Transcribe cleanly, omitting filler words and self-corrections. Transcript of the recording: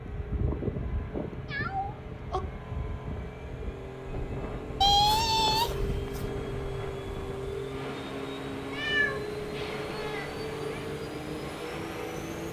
(no speech)